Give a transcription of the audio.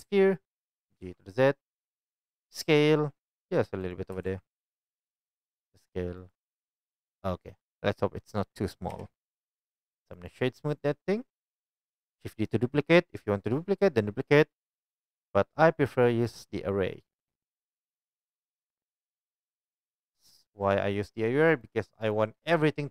sphere, g to the z, scale, just a little bit over there, scale. Okay, let's hope it's not too small. So I'm going to shade smooth that thing. Shift D to duplicate. If you want to duplicate, then duplicate. But I prefer use the array. Why I use the array? Because I want everything